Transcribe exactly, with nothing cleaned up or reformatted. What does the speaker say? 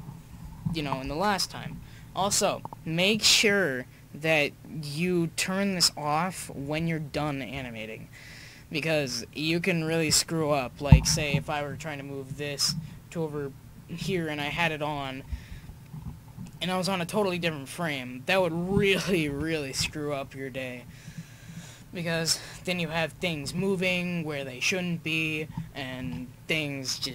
you know, in the last time. Also, make sure that you turn this off when you're done animating, because you can really screw up. Like, say, if I were trying to move this to over here and I had it on, and I was on a totally different frame, that would really, really screw up your day. Because then you have things moving where they shouldn't be, and things just